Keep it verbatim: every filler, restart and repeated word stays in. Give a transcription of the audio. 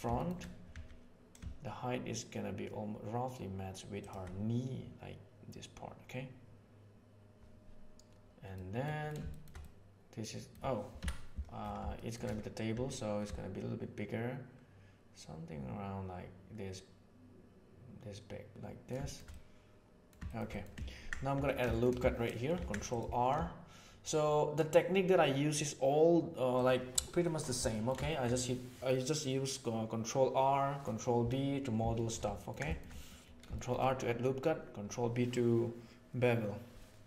front. The height is gonna be almost roughly matched with her knee, like this part, okay? And then this is, oh, uh, it's gonna be the table, so it's gonna be a little bit bigger, something around like this, this big, like this. Okay, now I'm gonna add a loop cut right here, Control R. So the technique that I use is all uh, like pretty much the same, okay? I just hit, I just use uh, Control R, Control B to model stuff, okay? Control R to add loop cut, Control B to bevel.